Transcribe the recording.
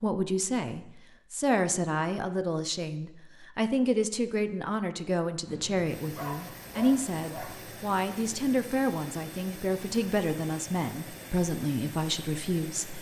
What would you say? Sir, said I, a little ashamed, I think it is too great an honor to go into the chariot with you. And he said, Why, these tender fair ones, I think, bear fatigue better than us men. Presently, if I should refuse,